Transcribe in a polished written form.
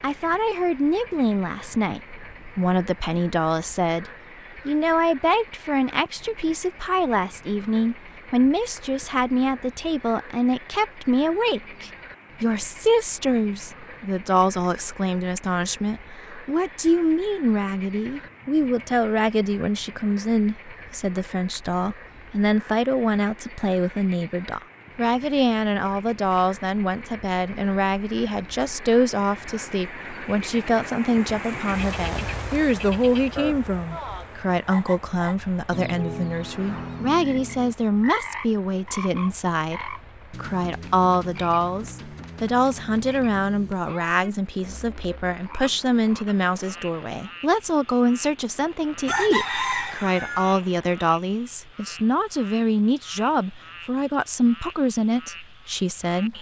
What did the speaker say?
"I thought I heard nibbling last night," one of the penny dolls said. "You know I begged for an extra piece of pie last evening, when Mistress had me at the table, and it kept me awake." "Your sisters!" the dolls all exclaimed in astonishment. "What do you mean, Raggedy?" "We will tell Raggedy when she comes in," said the French doll, and then Fido went out to play with a neighbor doll. Raggedy Ann and all the dolls then went to bed, and Raggedy had just dozed off to sleep when she felt something jump upon her bed. "Here's the hole he came from!" cried Uncle Clem from the other end of the nursery. "Raggedy says there must be a way to get inside!" cried all the dolls. The dolls hunted around and brought rags and pieces of paper and pushed them into the mouse's doorway. "Let's all go in search of something to eat!" cried all the other dollies. "It's not a very neat job, for I got some puckers in it," she said.